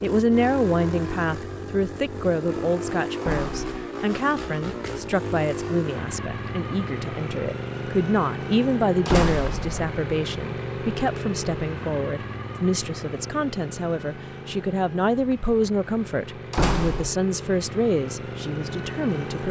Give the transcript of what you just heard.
It was a narrow winding path through a thick grove of old Scotch firs, and Catherine, struck by its gloomy aspect, and eager to enter it, could not, even by the General's disapprobation, be kept from stepping forward. Mistress of its contents, however, she could have neither repose nor comfort, and with the sun's first rays she was determined to